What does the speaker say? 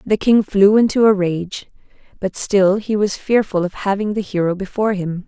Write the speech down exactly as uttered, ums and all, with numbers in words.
The king flew into a rage, but still he was fearful of having the hero before him.